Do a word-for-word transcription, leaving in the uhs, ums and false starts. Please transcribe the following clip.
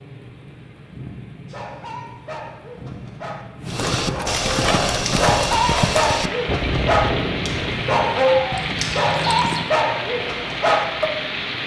(no speech)